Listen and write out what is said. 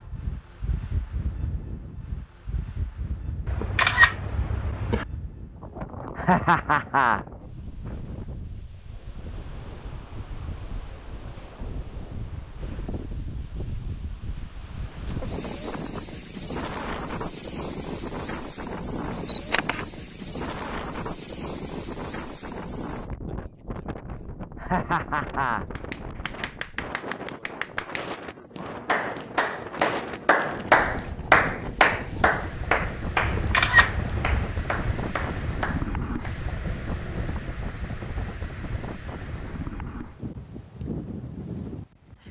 Hahaha. Hahaha.